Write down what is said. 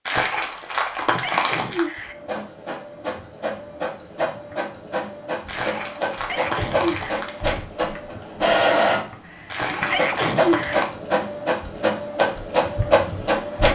(no speech)